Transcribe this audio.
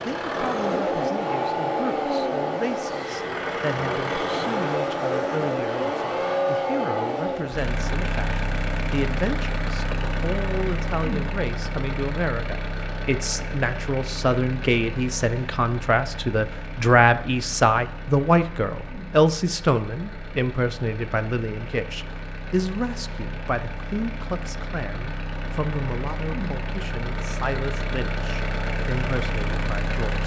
They are probably representatives of groups or races that had been pursuing each other earlier in the film. The hero represents, in fact, the adventures of the whole Italian race coming to America. Its natural southern gaiety set in contrast to the drab east side. The white girl, Elsie Stoneman, impersonated by Lillian Gish, is rescued by the Ku Klux Klan from the mulatto politician Silas Lynch, impersonated by George